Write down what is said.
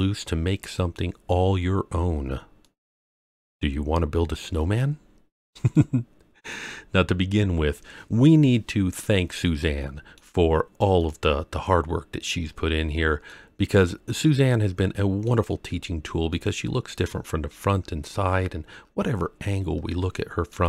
loose to make something all your own. Do you want to build a snowman? Now, to begin with, we need to thank Suzanne for all of the hard work that she's put in here, because Suzanne has been a wonderful teaching tool because she looks different from the front and side, and whatever angle we look at her from,